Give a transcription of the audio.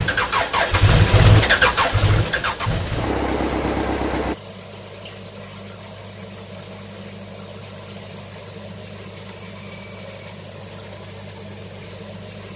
(no speech)